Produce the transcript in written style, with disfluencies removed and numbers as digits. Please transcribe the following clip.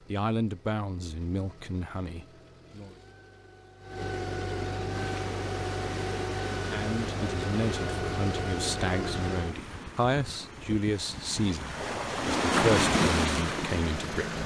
The island abounds in milk and honey. And it is noted for the hunting of stags and rodeo. Caius Julius Caesar was the first Roman that came into Britain.